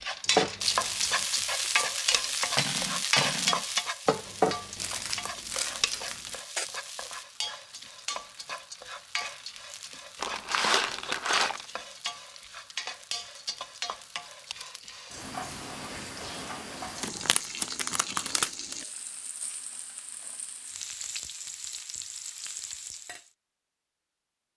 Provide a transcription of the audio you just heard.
(no speech)